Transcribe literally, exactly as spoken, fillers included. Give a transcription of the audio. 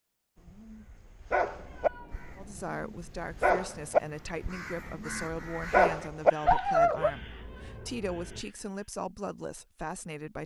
Balthazar with dark fierceness and a tightening grip of the soiled, worn hands on the velvet-clad arm. Tito with cheeks and lips all bloodless, fascinated by